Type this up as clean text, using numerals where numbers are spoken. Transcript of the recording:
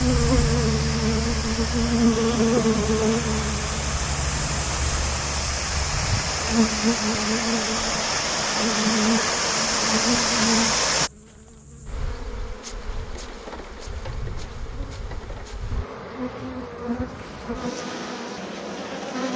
(no speech)